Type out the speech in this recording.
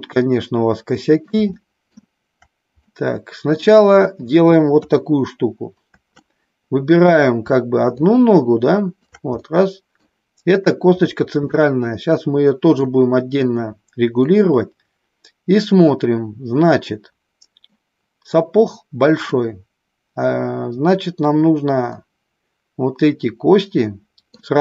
Конечно, у вас косяки. Так, сначала делаем вот такую штуку. Выбираем как бы одну ногу, да? Вот, раз. Это косточка центральная. Сейчас мы ее тоже будем отдельно регулировать. И смотрим. Значит, сапог большой. Значит, нам нужно вот эти кости